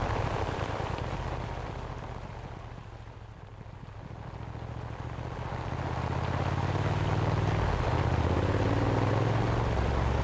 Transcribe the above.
(no speech)